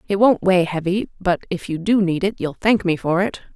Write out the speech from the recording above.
It won't weigh heavy, but if you do need it, you'll thank me for it.